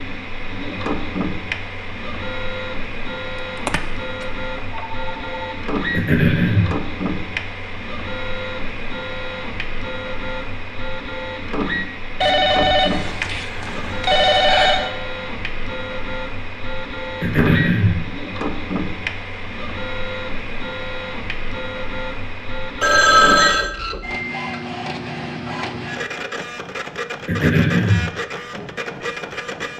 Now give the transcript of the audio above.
(no speech)